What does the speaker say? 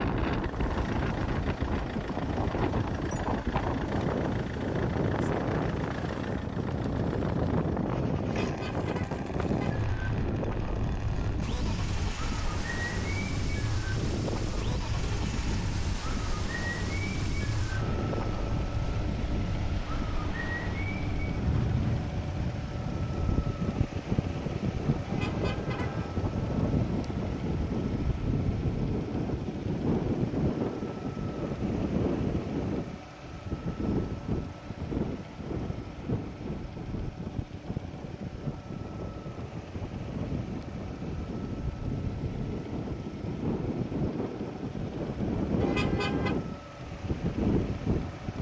(no speech)